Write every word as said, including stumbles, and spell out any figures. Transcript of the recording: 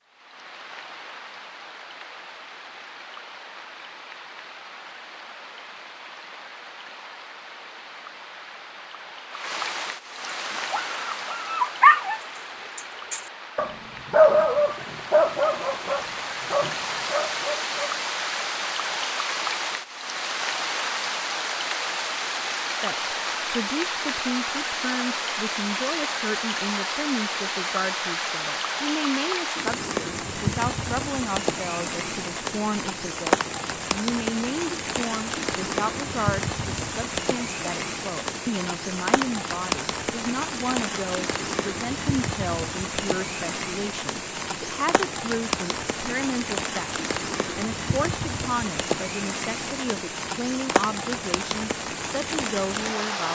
Produce between two terms which enjoy a certain independence with regard to each other. We may name a substance without troubling ourselves as to the form it possesses, and we may name the form without regard to the substance that it clothes. The union of the mind and the body is not one of those which present themselves in pure speculation. It has its roots in experimental facts, and is forced upon us by the necessity of explaining observations such as those we were about